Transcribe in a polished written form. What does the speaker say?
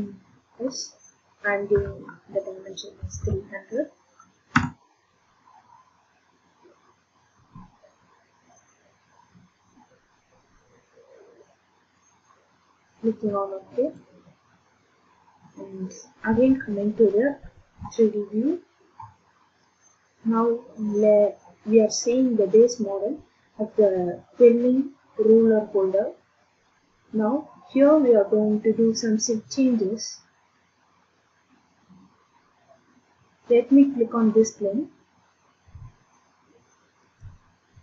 this and giving the dimension is 300. Clicking on OK, and again coming to the 3D view. Now we are seeing the base model of the penning ruler holder. Now here we are going to do some changes. Let me click on this plane.